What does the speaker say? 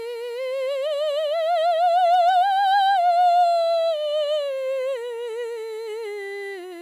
(no speech)